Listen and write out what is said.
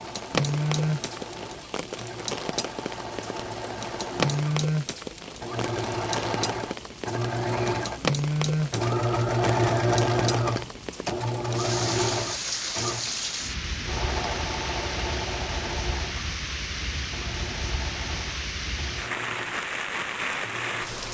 (no speech)